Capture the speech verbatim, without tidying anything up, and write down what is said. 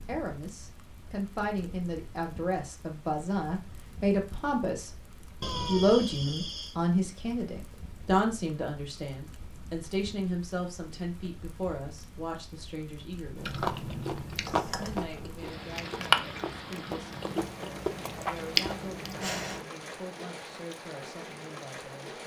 Aramis, confiding in the address of Bazin, made a pompous eulogium on his candidate. Don seemed to understand, and stationing himself some ten feet before us, watched the strangers eagerly. At midnight we made a drive to the distance, where we now built a camp and cold lunch served for our second meal that day.